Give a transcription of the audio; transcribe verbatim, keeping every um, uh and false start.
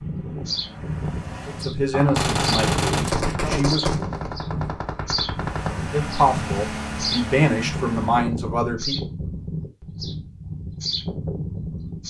Bits of his innocence might be. She was, if possible, banished from the minds of other people.